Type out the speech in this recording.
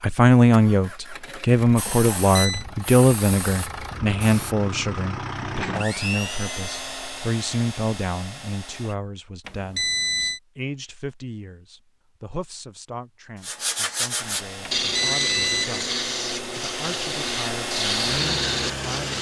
I finally unyoked, gave him a quart of lard, a gill of vinegar, and a handful of sugar, but all to no purpose, for he soon fell down, and in 2 hours was dead. Aged 50 years. The hoofs of stock tramps, the sunken grave, the body of the duck, the arch of the tire, and the